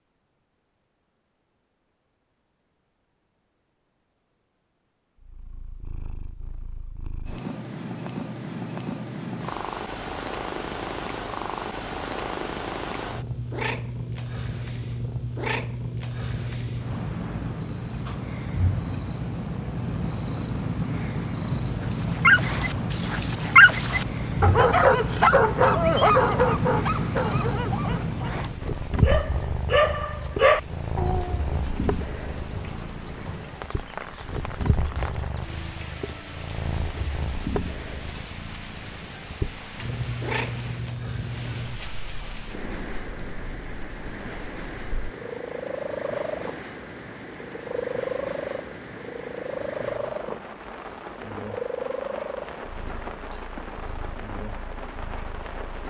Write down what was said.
(no speech)